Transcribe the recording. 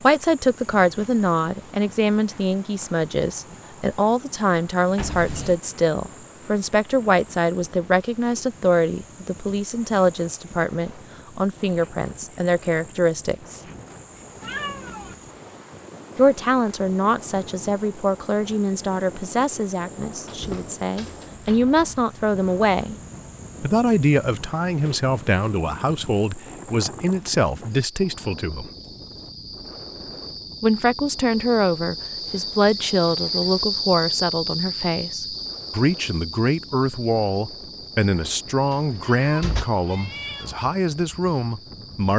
Whiteside took the cards with a nod, and examined the inky smudges, and all the time Tarling's heart stood still, for Inspector Whiteside was the recognized authority of the Police Intelligence Department on fingerprints and their characteristics. "Your talents are not such as every poor clergyman's daughter possesses, Agnes," she would say, "and you must not throw them away." That idea of tying himself down to a household was in itself distasteful to him. When Freckles turned her over, his blood chilled and a look of horror settled on her face. Breach in the great earth wall, and in a strong, grand column, as high as this room,